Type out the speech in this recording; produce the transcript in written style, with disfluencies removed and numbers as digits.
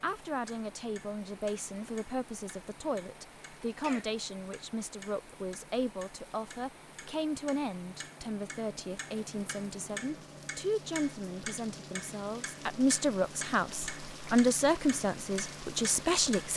After adding a table and a basin for the purposes of the toilet, the accommodation which Mr. Rupp was able to offer came to an end. September 30th, 1877, 2 gentlemen presented themselves at Mr. Rupp's house under circumstances which especially